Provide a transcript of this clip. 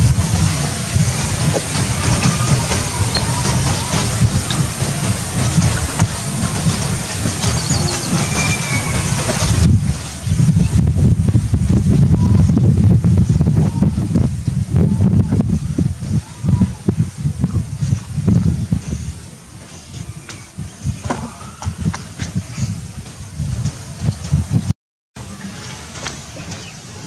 (no speech)